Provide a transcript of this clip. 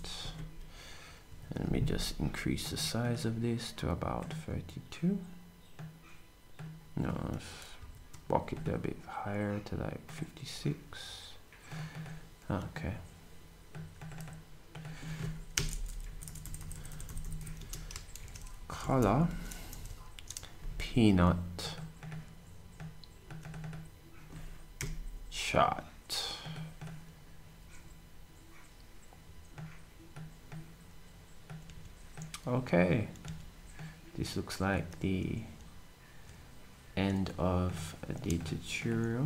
Let me just increase the size of this to about 32. No, let's walk it a bit higher to like 56. Okay. Color peanut chart. Okay, this looks like the end of the tutorial.